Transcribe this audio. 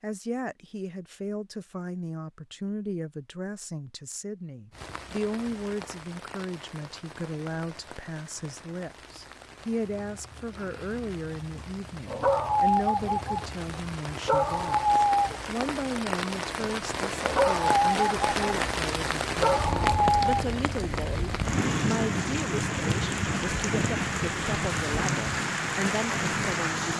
As yet, he had failed to find the opportunity of addressing to Sydney the only words of encouragement he could allow to pass his lips. He had asked for her earlier in the evening, and nobody could tell him where she was. One by one, the tourists disappeared under the protocol of the country. But a little boy, my dear destination was to get up to the top of the ladder, and then to follow